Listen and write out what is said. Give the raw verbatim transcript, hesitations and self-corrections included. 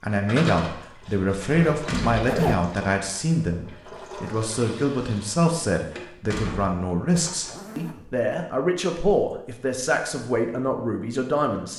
and I made out they were afraid of my letting out that I had seen them. It was Sir Gilbert himself said they could run no risks. There are rich or poor if their sacks of weight are not rubies or diamonds.